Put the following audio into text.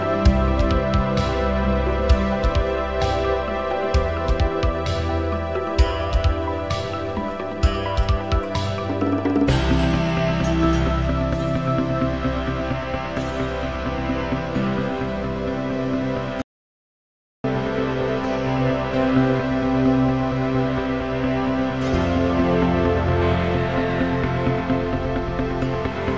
(no speech)